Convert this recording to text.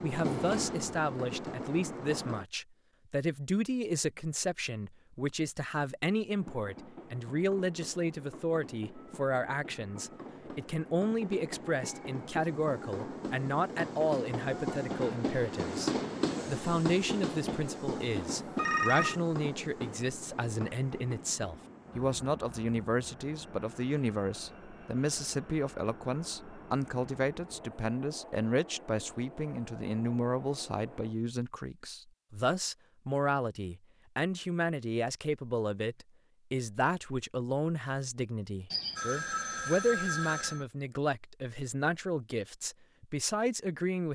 We have thus established at least this much, that if duty is a conception which is to have any import and real legislative authority for our actions, it can only be expressed in categorical and not at all in hypothetical imperatives. The foundation of this principle is, rational nature exists as an end in itself. He was not of the universities, but of the universe, the Mississippi of eloquence, uncultivated, stupendous, enriched by sweeping into the innumerable side bayous and creeks. Thus, morality, and humanity as capable of it, is that which alone has dignity. Whether his maxim of neglect of his natural gifts, besides agreeing with